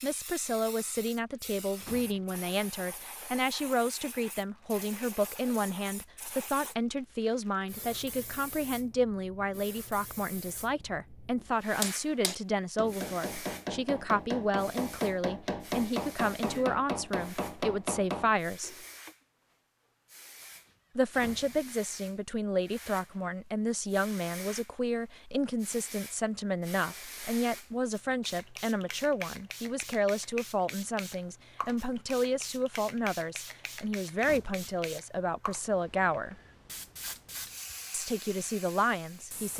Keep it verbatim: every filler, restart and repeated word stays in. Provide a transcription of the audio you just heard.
Miss Priscilla was sitting at the table reading when they entered, and as she rose to greet them, holding her book in one hand, the thought entered Theo's mind that she could comprehend dimly why Lady Throckmorton disliked her, and thought her unsuited to Dennis Oglethorpe. She could copy well and clearly, and he could come into her aunt's room. It would save fires. The friendship existing between Lady Throckmorton and this young man was a queer, inconsistent sentiment enough, and yet was a friendship, and a mature one. He was careless to a fault in some things, and punctilious to a fault in others, and he was very punctilious about Priscilla Gower. "Let's take you to see the lions," he said.